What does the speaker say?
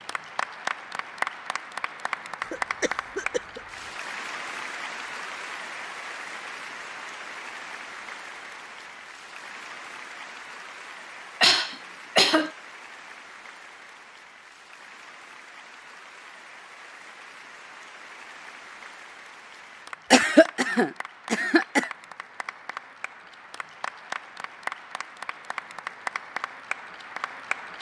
(no speech)